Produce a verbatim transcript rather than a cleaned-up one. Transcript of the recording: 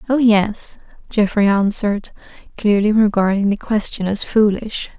"Oh yes," Geoffrey answered, clearly regarding the question as foolish.